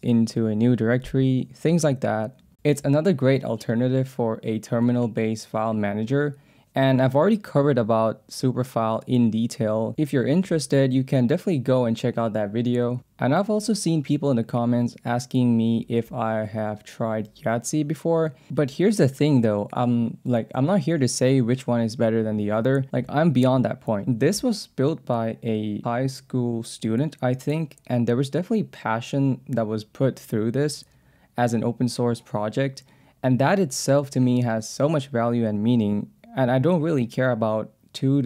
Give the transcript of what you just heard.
into a new directory, things like that. It's another great alternative for a terminal-based file manager, and I've already covered about Superfile in detail. If you're interested, you can definitely go and check out that video. And I've also seen people in the comments asking me if I have tried Yahtzee before. But here's the thing though, I'm not here to say which one is better than the other. I'm beyond that point. This was built by a high school student, I think, and there was definitely passion that was put through this as an open source project. And that itself to me has so much value and meaning. And I don't really care about 2